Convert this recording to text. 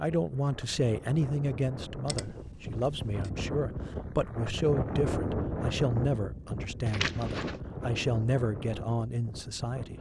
I don't want to say anything against Mother. She loves me, I'm sure, but we're so different. I shall never understand Mother. I shall never get on in society.